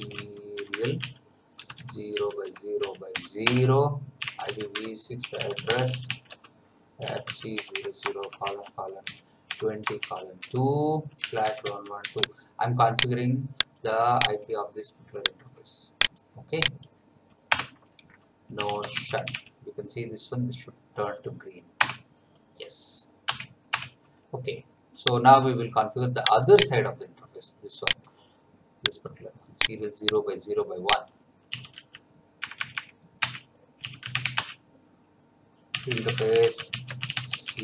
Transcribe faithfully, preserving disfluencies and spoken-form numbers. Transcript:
serial zero by zero by zero I P v six address F C zero zero colon colon twenty colon two slash one one two. I'm configuring the I P of this particular interface. Okay, no shut. You can see this one, this should turn to green. Yes. Okay, so now we will configure the other side of the interface, this one, this particular one, serial zero by zero by one. Interface